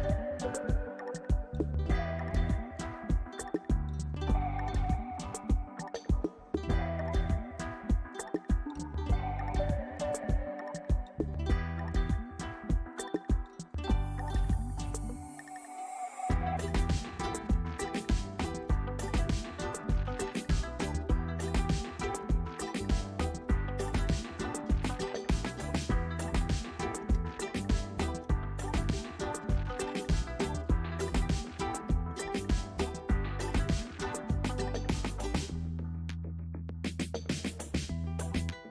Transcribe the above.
(no speech)